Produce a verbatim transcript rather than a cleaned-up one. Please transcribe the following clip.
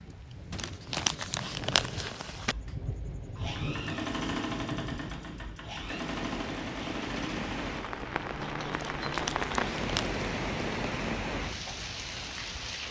(no speech)